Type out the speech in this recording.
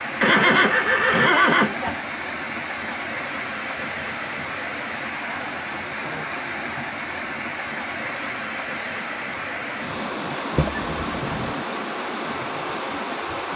(no speech)